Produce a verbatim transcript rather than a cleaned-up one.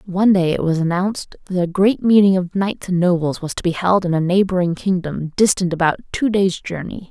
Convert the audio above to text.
One day it was announced that a great meeting of knights and nobles was to be held in a neighboring kingdom, distant about two days' journey.